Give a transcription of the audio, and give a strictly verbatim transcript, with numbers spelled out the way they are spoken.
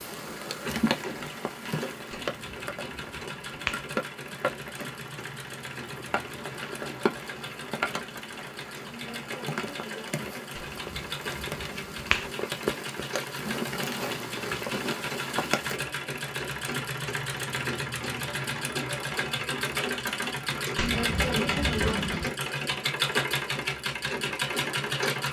(no speech)